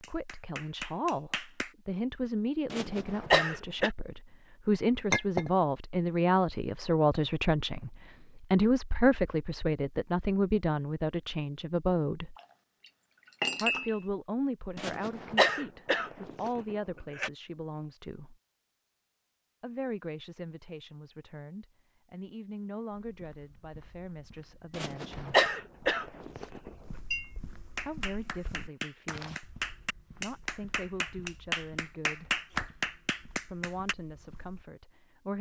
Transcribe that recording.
Quit Kellynch Hall. The hint was immediately taken up by Mr. Shepherd, whose interest was involved in the reality of Sir Walter's retrenching, and who was perfectly persuaded that nothing would be done without a change of abode. Hartfield will only put her out of conceit with all the other places she belongs to. A very gracious invitation was returned, and the evening no longer dreaded by the fair mistress of the mansion. How very differently we feel. Not think they will do each other any good. From the wantonness of comfort, or